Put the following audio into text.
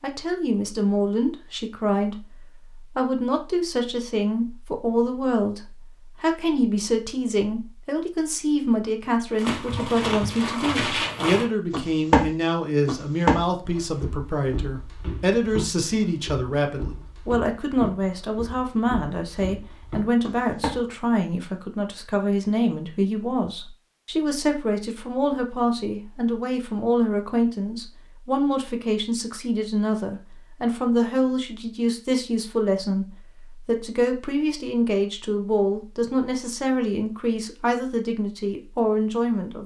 "I tell you, Mr. Morland," she cried, "I would not do such a thing for all the world. How can you be so teasing? Only conceive, my dear Catherine, what your brother wants me to do." The editor became, and now is, a mere mouthpiece of the proprietor. Editors succeed each other rapidly. "Well, I could not rest. I was half mad, I say, and went about, still trying if I could not discover his name and who he was. She was separated from all her party, and away from all her acquaintance. One mortification succeeded another, and from the whole she deduced this useful lesson, that to go previously engaged to a ball does not necessarily increase either the dignity or enjoyment of